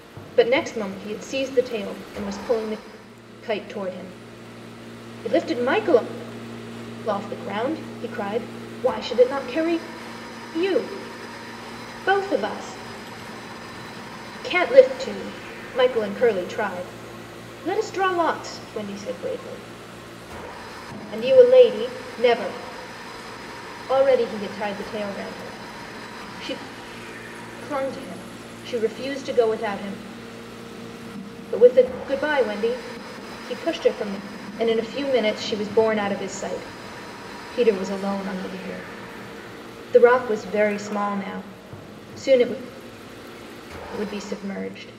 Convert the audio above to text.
But next moment he had seized the tail and was pulling the kite toward him. "It lifted Michael off the ground," he cried. "Why should it not carry you? Both of us." "Can't lift two." Michael and Curly tried. "Let us draw lots," Wendy said bravely. "And you a lady? Never." Already he had tied the tail round her. She clung to him. She refused to go without him. But with a "Goodbye, Wendy," he pushed her from him, and in a few minutes she was borne out of his sight. Peter was alone on the weir. The rock was very small now. Soon it would be submerged.